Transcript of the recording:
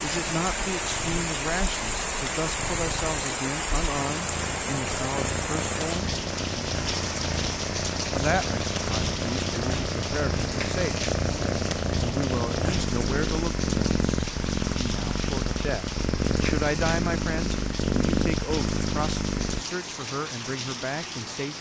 Is it not the extreme of rashness to thus put ourselves again unarmed in the power of the firstborn?" "For that," replied the priest, "we would be comparatively safe, for we will at least know where to look for you. Be now short of death. Should I die, my friends, will you take oath to prosecute the search for her and bring her back in safety